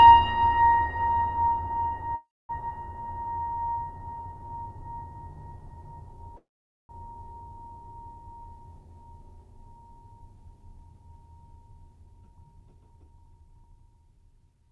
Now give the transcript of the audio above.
(no speech)